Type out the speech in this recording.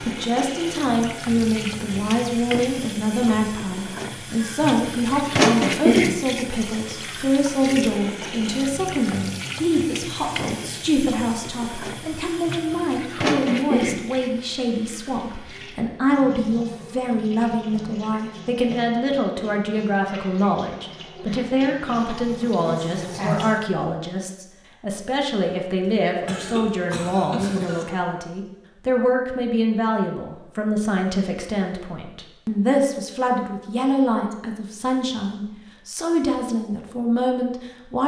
But just in time he remembered the wise warning of Mother Magpie, and so he hopped on and opened Salty Pickles through a salty door into a second room. Leave this hot old stupid housetop and come live in my cool, moist, wavy, shady swamp, and I will be your very loving little wife. They can add little to our geographical knowledge, but if they are competent zoologists or archaeologists, especially if they live or sojourn long in the locality, their work may be invaluable from the scientific standpoint. And this was flooded with yellow light as of sunshine, so dazzling that for a moment